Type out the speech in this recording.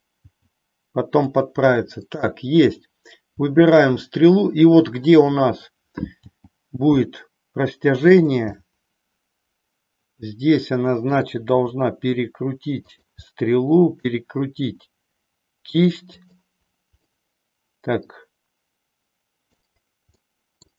Потом подправиться. Так, есть. Выбираем стрелу. И вот где у нас будет растяжение. Здесь она, значит, должна перекрутить стрелу, перекрутить кисть. Так.